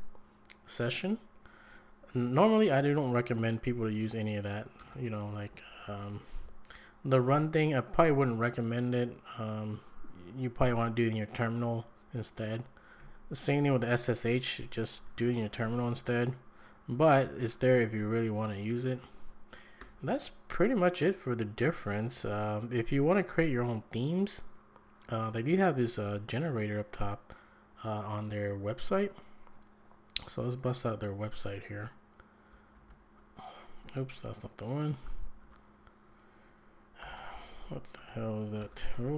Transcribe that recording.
session. Normally I don't recommend people to use any of that, you know, like the run thing, I probably wouldn't recommend it. You probably want to do it in your terminal instead. The same thing with the SSH, just do it in your terminal instead, but it's there if you really want to use it. That's pretty much it for the difference. If you want to create your own themes, they do have this generator up top on their website. So let's bust out their website here. Oops, that's not the one. What the hell is that?